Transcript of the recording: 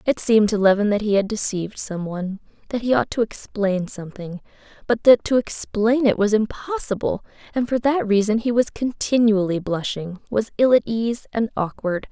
It seemed to Levin that he had deceived someone, that he ought to explain something, but that to explain it was impossible, and for that reason he was continually blushing, was ill at ease and awkward.